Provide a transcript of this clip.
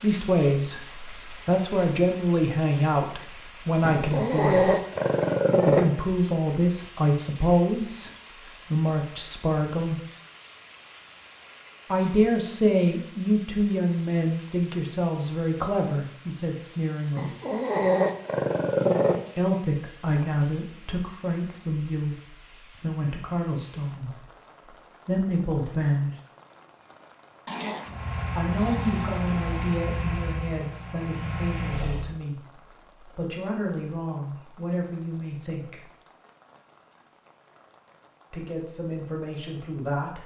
Eastways, that's where I generally hang out when I can afford it. You can prove all this, I suppose, remarked Sparkle. I dare say you two young men think yourselves very clever, he said sneeringly. Elphick, I gather, took fright from you and went to Cardlestone. Then they both vanished. I know you've got an idea in your heads that is favorable to me, but you're utterly wrong, whatever you may think. To get some information through that,